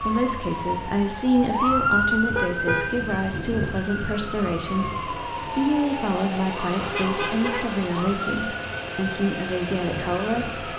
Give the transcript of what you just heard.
In most cases, I have seen a few alternate doses give rise to a pleasant perspiration, speedily followed by quiet sleep and recovery on waking. Commencement of Asiatic cholera,